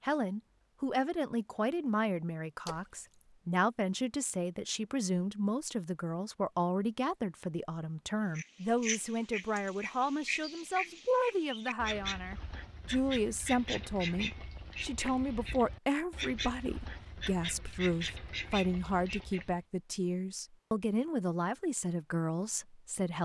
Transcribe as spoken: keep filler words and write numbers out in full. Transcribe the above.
Helen, who evidently quite admired Mary Cox, now ventured to say that she presumed most of the girls were already gathered for the autumn term. Those who enter Briarwood Hall must show themselves worthy of the high honor. Julia Semple told me. She told me before everybody, gasped Ruth, fighting hard to keep back the tears. We'll get in with a lively set of girls, said Helen.